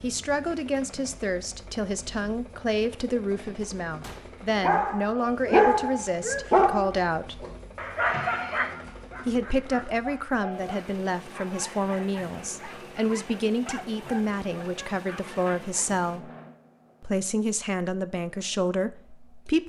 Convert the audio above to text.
He struggled against his thirst till his tongue clave to the roof of his mouth. Then, no longer able to resist, he called out. He had picked up every crumb that had been left from his former meals, and was beginning to eat the matting which covered the floor of his cell. Placing his hand on the banker's shoulder, "Peep